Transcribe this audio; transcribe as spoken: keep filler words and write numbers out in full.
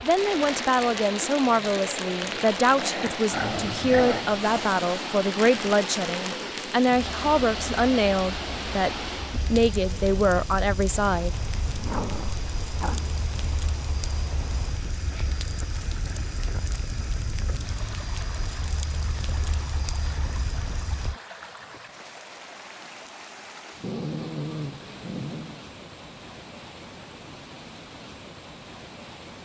Then they went to battle again so marvelously that doubt it was to hear of that battle for the great bloodshedding, and their hauberks unnailed, that naked they were on every side.